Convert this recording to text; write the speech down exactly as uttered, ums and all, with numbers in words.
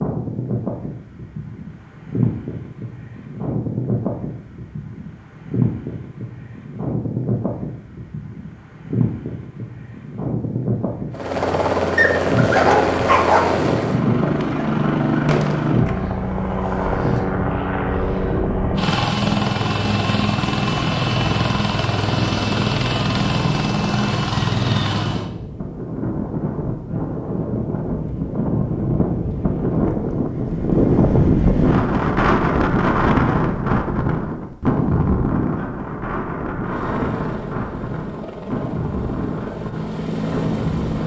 (no speech)